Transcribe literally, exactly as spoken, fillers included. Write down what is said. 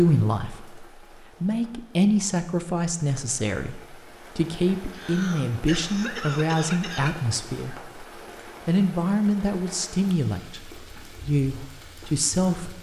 in life. Make any sacrifice necessary to keep in an ambition-arousing atmosphere, an environment that will stimulate you to self